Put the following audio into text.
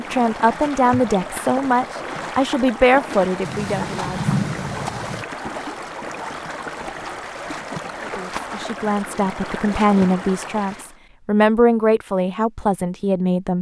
tramp up and down the deck so much, I shall be barefooted if we don't allow it. As she glanced up at the companion of these tramps, remembering gratefully how pleasant he had made them.